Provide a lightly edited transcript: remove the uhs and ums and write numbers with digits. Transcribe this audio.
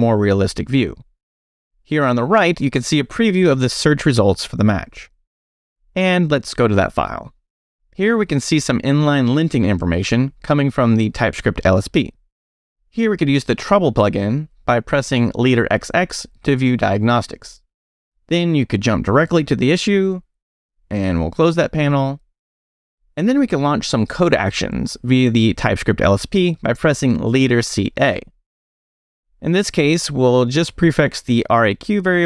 more realistic view. Here on the right, you can see a preview of the search results for the match. And let's go to that file. Here we can see some inline linting information coming from the TypeScript LSP. Here we could use the trouble plugin by pressing leader XX to view diagnostics. Then you could jump directly to the issue, and we'll close that panel. And then we can launch some code actions via the TypeScript LSP by pressing leader CA. In this case, we'll just prefix the RAQ variable